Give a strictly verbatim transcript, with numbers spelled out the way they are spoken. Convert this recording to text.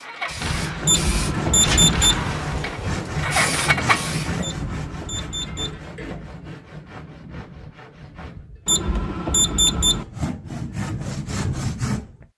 (no speech)